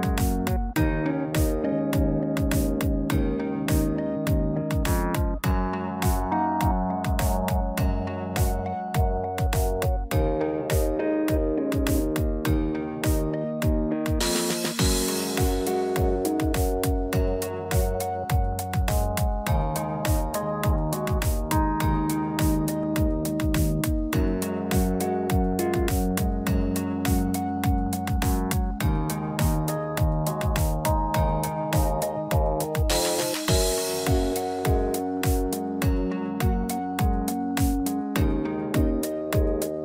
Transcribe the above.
(no speech)